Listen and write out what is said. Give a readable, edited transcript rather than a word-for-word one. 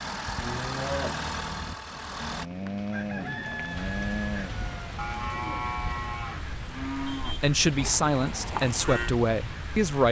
and should be silenced and swept away. He is right.